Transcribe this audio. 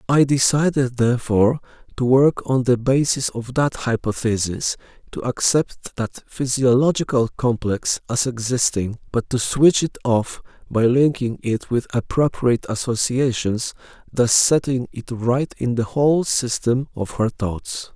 I decided, therefore, to work on the basis of that hypothesis, to accept that physiological complex as existing, but to switch it off by linking it with appropriate associations, thus setting it right in the whole system of her thoughts.